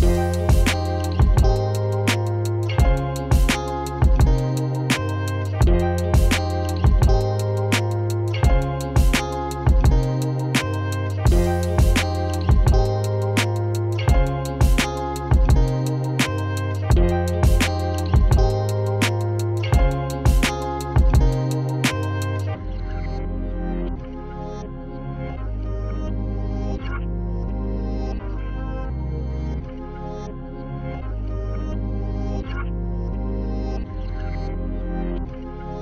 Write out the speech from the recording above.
(no speech)